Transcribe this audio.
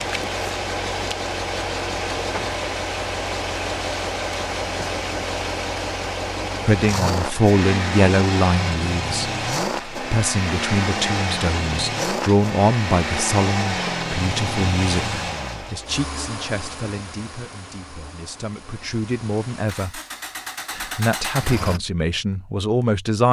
treading on fallen yellow lime leaves, passing between the tombstones, drawn on by the solemn, beautiful music. His cheeks and chest fell in deeper and deeper, and his stomach protruded more than ever. And that happy consummation was almost desirable.